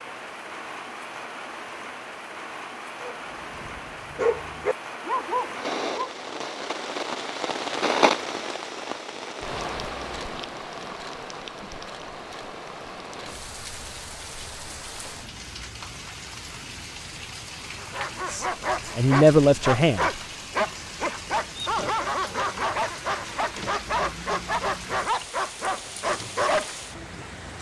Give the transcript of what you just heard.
And you never left your hand.